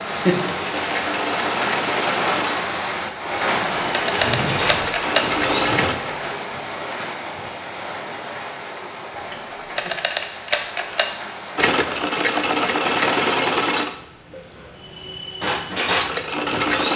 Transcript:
(no speech)